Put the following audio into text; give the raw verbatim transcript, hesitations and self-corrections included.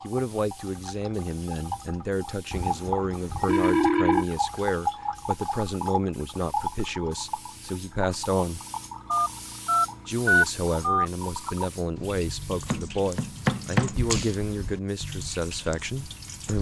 He would have liked to examine him then, and there touching his luring of Bernard to Crimea Square, but the present moment was not propitious, so he passed on. Julius, however, in a most benevolent way, spoke to the boy. "I hope you are giving your good mistress satisfaction?"